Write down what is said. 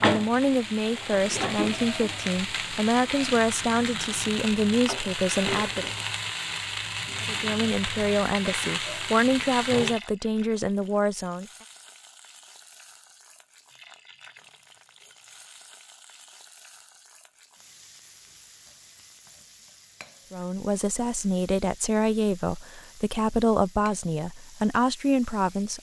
On the morning of May 1st, 1915, Americans were astounded to see in the newspapers an advertisement at the German Imperial Embassy, warning travelers of the dangers in the war zone. Was assassinated at Sarajevo, the capital of Bosnia, an Austrian province